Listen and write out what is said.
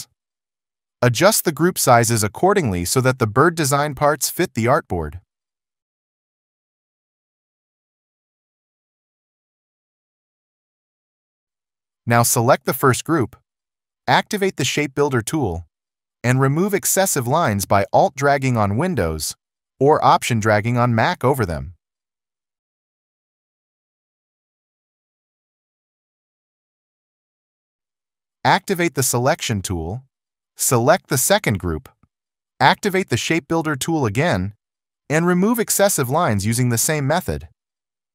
Adjust the group sizes accordingly so that the bird design parts fit the artboard. Now select the first group, activate the Shape Builder tool, and remove excessive lines by Alt-dragging on Windows or Option-dragging on Mac over them. Activate the Selection tool, select the second group, activate the Shape Builder tool again, and remove excessive lines using the same method.